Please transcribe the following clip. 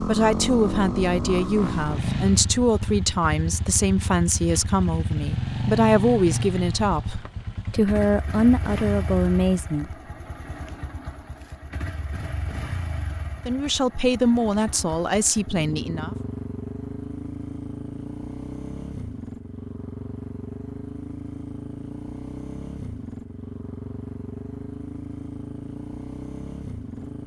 But I too have had the idea you have, and 2 or 3 times the same fancy has come over me, but I have always given it up. To her unutterable amazement. Then we shall pay them more, that's all. I see plainly enough.